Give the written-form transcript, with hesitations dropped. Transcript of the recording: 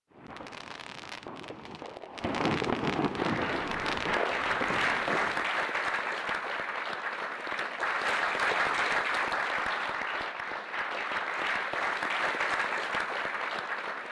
(no speech)